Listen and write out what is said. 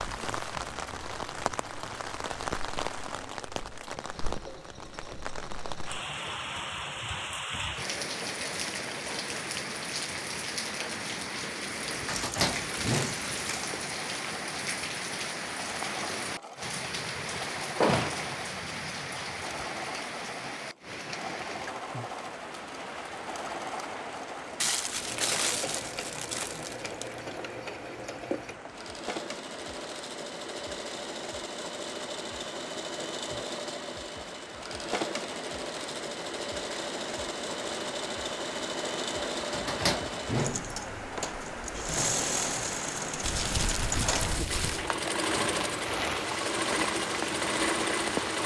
(no speech)